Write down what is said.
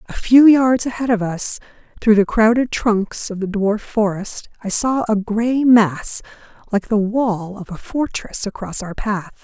A few yards ahead of us, through the crowded trunks of the dwarf forest, I saw a gray mass, like the wall of a fortress across our path.